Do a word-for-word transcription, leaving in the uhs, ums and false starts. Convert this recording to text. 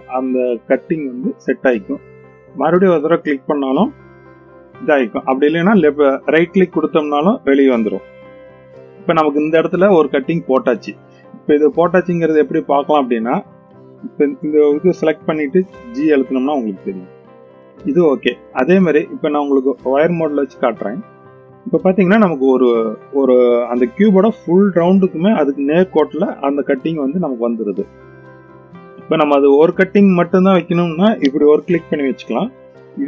அந்த கட்டிங் வந்து செட் ஆகிக்கும். மறுபடியும் ஒரு தடவை கிளிக் பண்ணாலும் இதாகிக்கும். அப்படி இல்லைன்னா லெஃப்ட் ரைட் கிளிக் கொடுத்தோம்னாலும் வெளியே வந்துடும். இப்போ நமக்கு இந்த இடத்துல ஒரு கட்டிங் போட்டாச்சு. இப்போ இது போட்டாச்சுங்கிறது எப்படி பார்க்கலாம் அப்படின்னா, இப்போ இந்த இது செலக்ட் பண்ணிட்டு ஜி அழுத்தினோம்னா உங்களுக்கு தெரியும். இது ஓகே. அதே மாதிரி இப்போ நான் உங்களுக்கு ஒயர் மோடில் வச்சு காட்டுறேன். இப்போ பார்த்தீங்கன்னா நமக்கு ஒரு ஒரு அந்த கியூபோட ஃபுல் ரவுண்டுக்குமே அதுக்கு நேர்கோட்டில் அந்த கட்டிங் வந்து நமக்கு வந்துடுது. இப்போ நம்ம அது ஒரு கட்டிங் மட்டும்தான் வைக்கணும்னா இப்படி ஒரு கிளிக் பண்ணி வச்சுக்கலாம்.